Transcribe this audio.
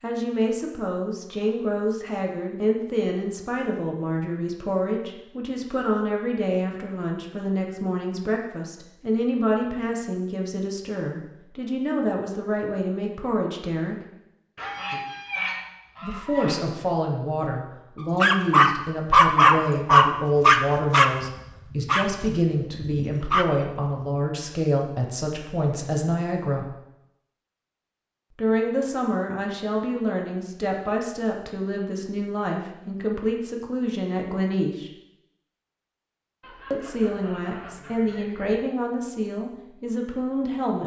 As you may suppose, Jane grows haggard and thin in spite of old Margery's porridge, which is put on every day after lunch for the next morning's breakfast, and anybody passing gives it a stir. Did you know that was the right way to make porridge, Derek? The force of falling water, long used in a petty way by the old water mills, is just beginning to be employed on a large scale at such points as Niagara. During the summer I shall be learning step by step to live this new life in complete seclusion at Gleneesh. Sealing wax, and the engraving on the seal is a plumed helmet